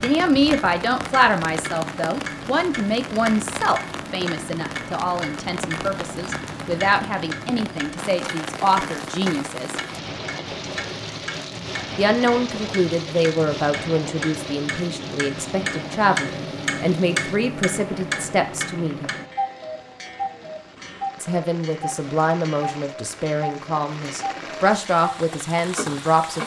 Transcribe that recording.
Damn me if I don't flatter myself, though. One can make oneself famous enough to all intents and purposes without having anything to say to these author geniuses. The unknown concluded they were about to introduce the impatiently expected traveler, and made 3 precipitate steps to meet him. Heaven, with a sublime emotion of despairing calmness, brushed off with his hands some drops of